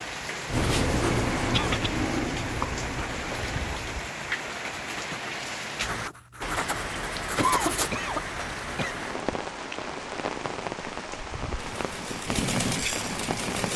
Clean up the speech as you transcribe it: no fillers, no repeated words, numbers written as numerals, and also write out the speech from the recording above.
(no speech)